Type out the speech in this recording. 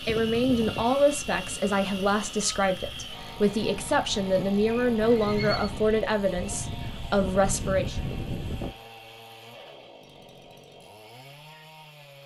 It remained in all respects as I have last described it, with the exception that the mirror no longer afforded evidence of respiration.